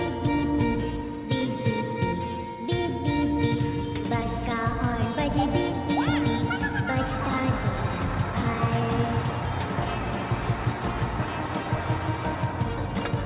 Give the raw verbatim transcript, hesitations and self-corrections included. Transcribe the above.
(no speech)